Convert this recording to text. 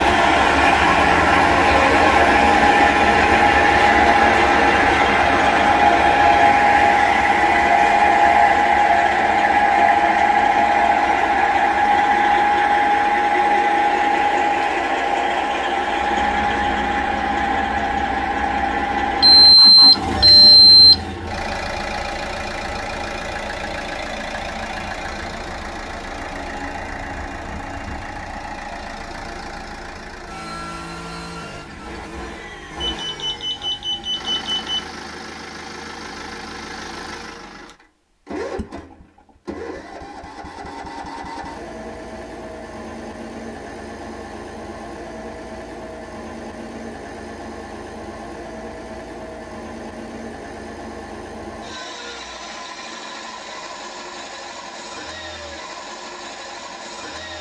(no speech)